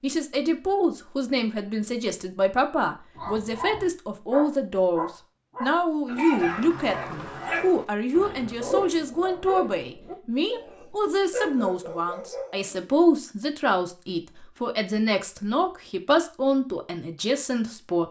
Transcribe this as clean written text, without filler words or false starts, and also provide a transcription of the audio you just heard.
Mrs. Adipose, whose name had been suggested by papa, was the fattest of all the dolls. "Now you, Blue Captain, who are you and your soldiers going to obey, me or the snub-nosed ones?" I suppose that roused it, for at the next knock he passed on to an adjacent spot.